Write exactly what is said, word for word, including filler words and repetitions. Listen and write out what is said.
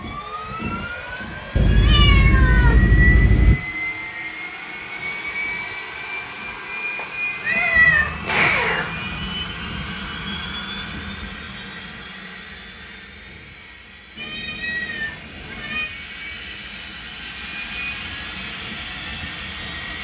(no speech)